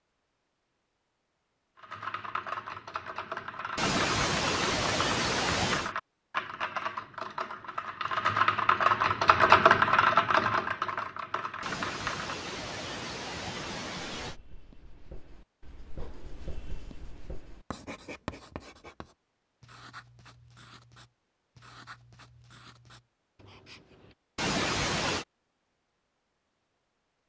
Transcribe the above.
(no speech)